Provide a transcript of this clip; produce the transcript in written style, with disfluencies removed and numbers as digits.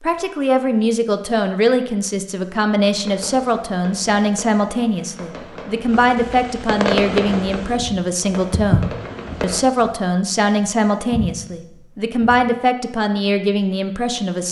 Practically every musical tone really consists of a combination of several tones sounding simultaneously, the combined effect upon the ear giving the impression of a single tone. Several tones sounding simultaneously, the combined effect upon the ear giving the impression of a